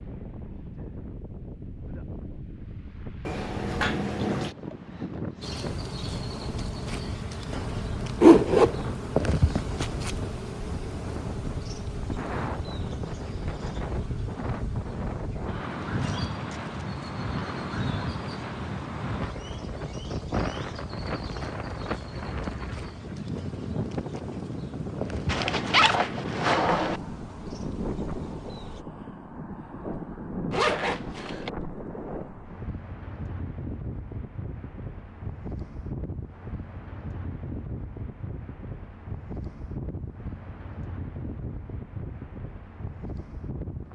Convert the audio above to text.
(no speech)